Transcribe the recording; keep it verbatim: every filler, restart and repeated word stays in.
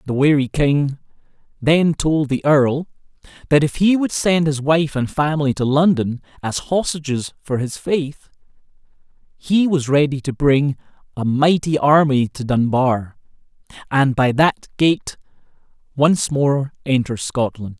The wary king then told the Earl that if he would send his wife and family to London as hostages for his faith, he was ready to bring a mighty army to Dunbar, and by that gate once more enter Scotland.